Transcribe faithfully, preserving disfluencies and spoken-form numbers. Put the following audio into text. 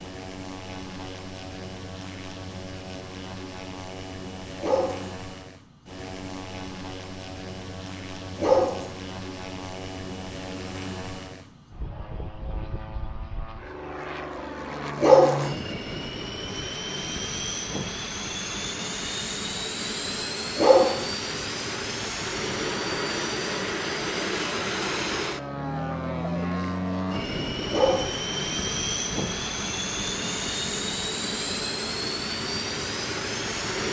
(no speech)